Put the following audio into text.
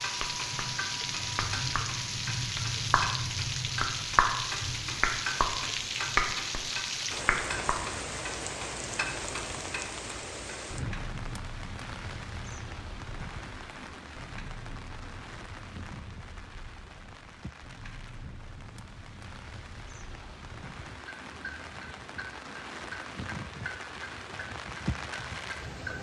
(no speech)